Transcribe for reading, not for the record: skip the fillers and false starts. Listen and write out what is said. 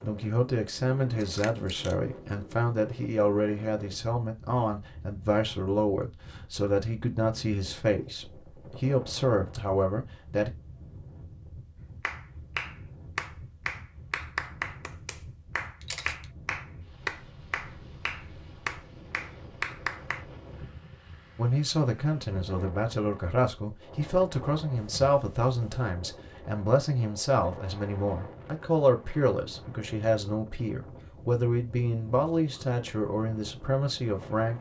Don Quixote examined his adversary, and found that he already had his helmet on and visor lowered, so that he could not see his face. He observed, however, that when he saw the countenance of the bachelor Carrasco, he fell to crossing himself 1,000 times, and blessing himself as many more. I call her peerless, because she has no peer, whether it be in bodily stature or in the supremacy of rank